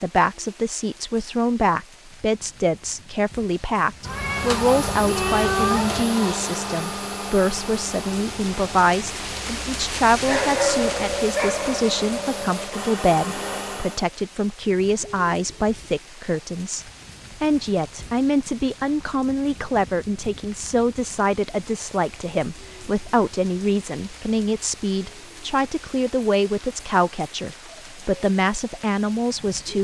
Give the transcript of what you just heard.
The backs of the seats were thrown back, bedsteads, carefully packed, were rolled out by an ingenious system. Berths were suddenly improvised, and each traveler had soon at his disposition a comfortable bed, protected from curious eyes by thick curtains. And yet I meant to be uncommonly clever in taking so decided a dislike to him, without any reason, quickening its speed, tried to clear the way with its cow-catcher. But the mass of animals was too